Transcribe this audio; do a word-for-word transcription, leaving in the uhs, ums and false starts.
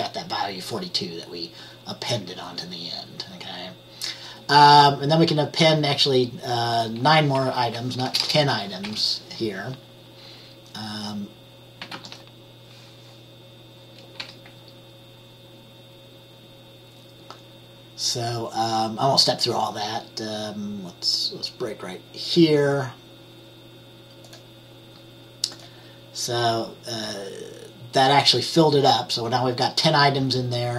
got that value forty-two that we appended onto the end, okay? Um, and then we can append actually uh, nine more items, not ten items here. Um, so um, I won't step through all that. Um, let's let's break right here. So uh, that actually filled it up. So now we've got ten items in there.